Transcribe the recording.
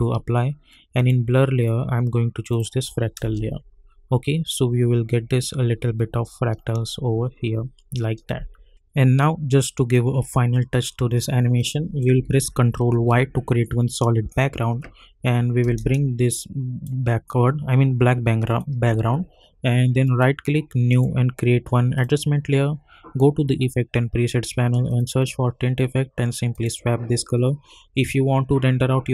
to apply, and in blur layer I'm going to choose this fractal layer. Okay, so you will get this a little bit of fractals over here like that. And now just to give a final touch to this animation, we will press Ctrl Y to create one solid background, and we will bring this black background, and then right click new and create one adjustment layer. Go to the effect and presets panel and search for tint effect and simply swap this color. If you want to render out